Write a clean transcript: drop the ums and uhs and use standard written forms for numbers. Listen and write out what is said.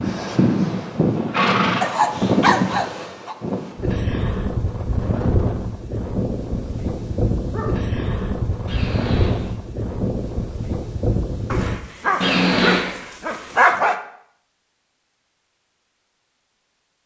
(no speech)